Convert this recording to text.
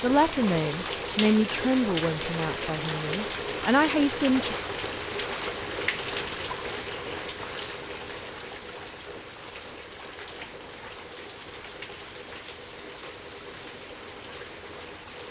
The latter name made me tremble when pronounced by Henry, and I hastened to...